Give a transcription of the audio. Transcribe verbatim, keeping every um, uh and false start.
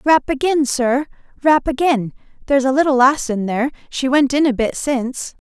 Rap again, sir. Rap again. There's a little lass in there. She went in a bit since.